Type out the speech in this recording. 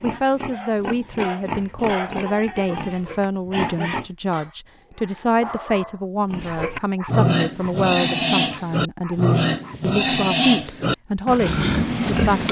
We felt as though we three had been called to the very gate of infernal regions to judge, to decide the fate of a wanderer coming suddenly from a world of sunshine and illusion. We leaped to our feet, and Hollis, with the battle